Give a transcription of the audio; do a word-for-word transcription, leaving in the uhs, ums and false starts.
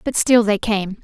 but still they came.